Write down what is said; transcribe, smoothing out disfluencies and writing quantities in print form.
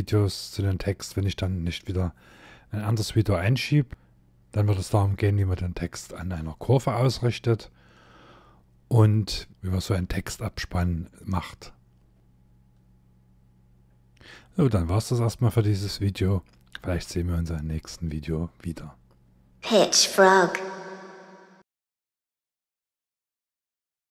Videos zu dem Text, wenn ich dann nicht wieder ein anderes Video einschiebe. Dann wird es darum gehen, wie man den Text an einer Kurve ausrichtet und wie man so einen Textabspann macht. So, dann war es das erstmal für dieses Video. Vielleicht sehen wir uns im nächsten Video wieder. Pitch Frog.